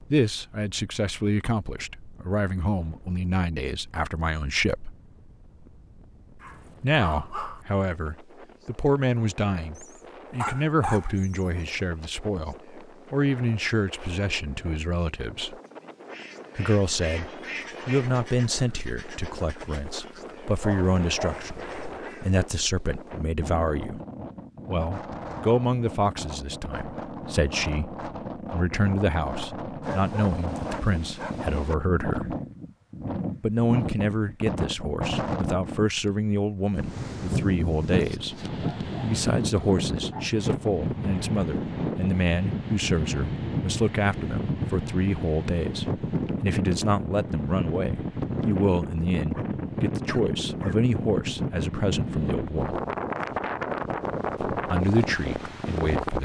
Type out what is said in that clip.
This I had successfully accomplished, arriving home only 9 days after my own ship. Now, however, the poor man was dying, and could never hope to enjoy his share of the spoil, or even ensure its possession to his relatives. The girl said, "You have not been sent here to collect rents, but for your own destruction, and that the serpent may devour you." "Well, go among the foxes this time," said she, and returned to the house, not knowing that the prince had overheard her. But no one can ever get this horse without first serving the old woman for 3 whole days. Besides the horses, she has a foal and its mother, and the man who serves her must look after them for 3 whole days. And if he does not let them run away, he will, in the end, get the choice of any horse as a present from the old woman. Under the tree, and waited for